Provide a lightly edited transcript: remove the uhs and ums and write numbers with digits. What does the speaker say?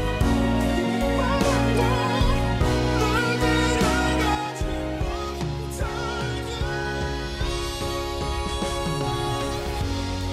(no speech)